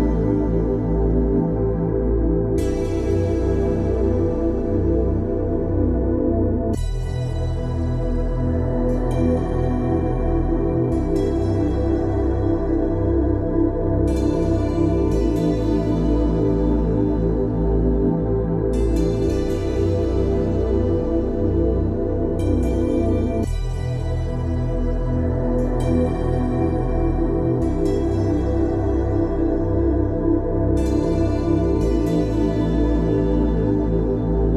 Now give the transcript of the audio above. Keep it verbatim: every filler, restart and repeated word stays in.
(no speech)